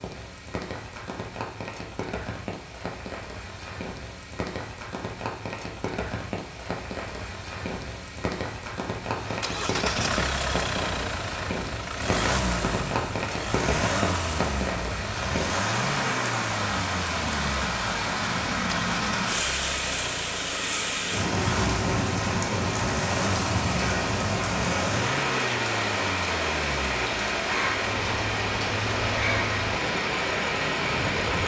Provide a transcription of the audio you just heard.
(no speech)